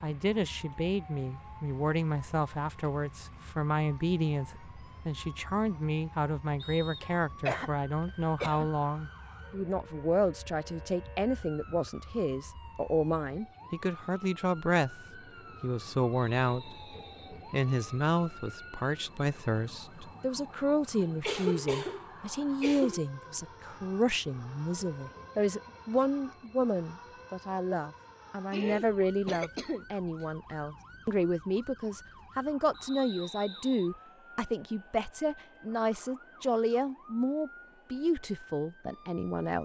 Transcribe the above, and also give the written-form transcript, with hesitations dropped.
I did as she bade me, rewarding myself afterwards for my obedience, and she charmed me out of my graver character for I don't know how long. He would not for worlds try to take anything that wasn't his, or mine. He could hardly draw breath, he was so worn out, and his mouth was parched by thirst. There was a cruelty in refusing, but in yielding there was a crushing misery. There is one woman that I love, and I never really loved anyone else. Angry with me because, having got to know you as I do, I think you better, nicer, jollier, more beautiful than anyone else.